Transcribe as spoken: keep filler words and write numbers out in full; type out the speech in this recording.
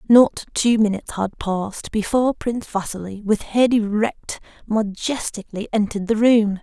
Not two minutes had passed before Prince Vasily, with head erect, majestically entered the room.